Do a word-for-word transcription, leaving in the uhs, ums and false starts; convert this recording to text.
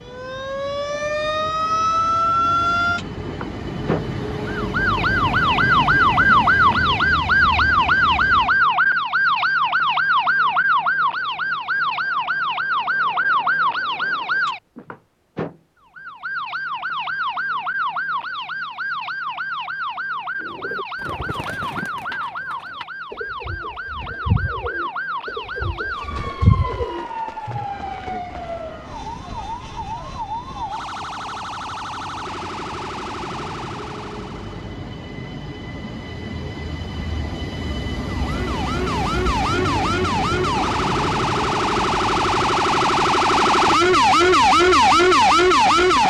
(no speech)